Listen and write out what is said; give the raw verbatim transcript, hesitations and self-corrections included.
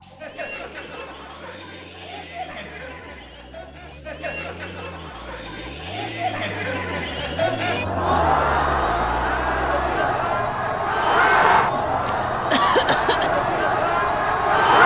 (no speech)